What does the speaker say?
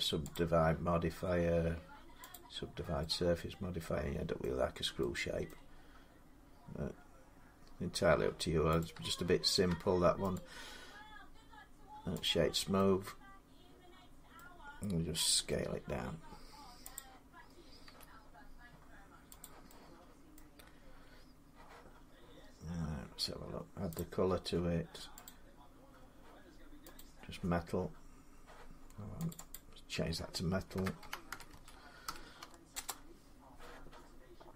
subdivide modifier, subdivide surface modifier, you end up with like a screw shape. But entirely up to you. It's just a bit simple, that one. Shade smooth. And we'll just scale it down. Right, let's have a look. Add the colour to it. Just metal. Let's change that to metal.